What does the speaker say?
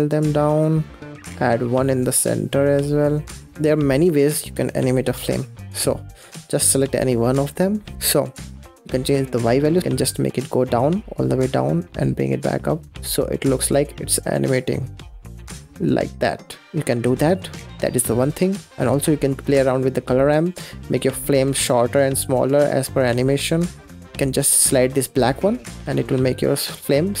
them down, add one in the center as well. There are many ways you can animate a flame, so just select any one of them. So you can change the Y value, you can just make it go down, all the way down, and bring it back up so it looks like it's animating like that. You can do that. That is the one thing. And also you can play around with the color ramp, make your flame shorter and smaller as per animation. You can just slide this black one and it will make your flame